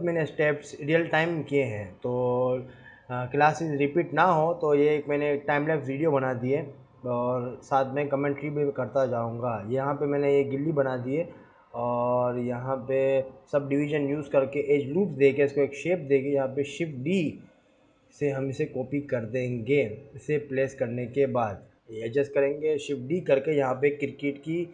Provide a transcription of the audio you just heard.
मैंने steps real time किए हैं, तो क्लासेस रिपीट ना हो तो ये एक मैंने टाइम लैप्स वीडियो बना दी है और साथ में कमेंट्री भी करता जाऊंगा। यहाँ पे मैंने ये गिल्ली बना दी है और यहाँ पे सब डिवीज़न यूज़ करके एज लूप्स देके इसको एक शेप देके यहाँ पे शिफ्ट डी से हम इसे कॉपी कर देंगे। इसे प्लेस करने के बाद एडजस्ट करेंगे, शिफ्ट डी करके यहाँ पे क्रिकेट की